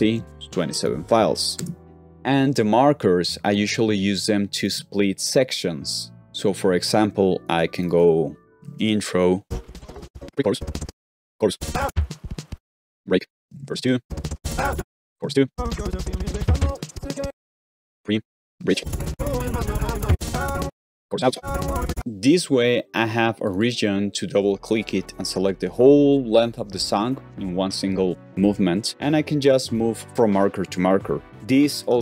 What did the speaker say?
see 27 files. And the markers, I usually use them to split sections. So for example, I can go intro, pre-chorus, chorus, break, verse 2, chorus 2, pre-bridge, chorus out. This way I have a region to double click it and select the whole length of the song in one single movement, and I can just move from marker to marker. This also